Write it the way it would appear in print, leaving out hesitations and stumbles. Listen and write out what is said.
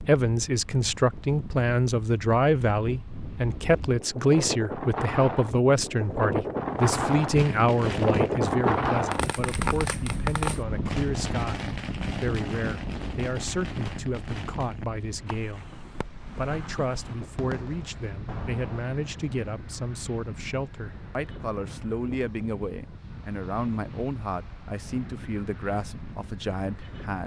Evans is constructing plans of the Dry Valley and Koettlitz Glacier with the help of the Western Party. This fleeting hour of light is very pleasant, but of course dependent on a clear sky. Very rare. They are certain to have been caught by this gale. But I trust before it reached them, they had managed to get up some sort of shelter. White color slowly ebbing away, and around my own heart I seem to feel the grasp of a giant hand.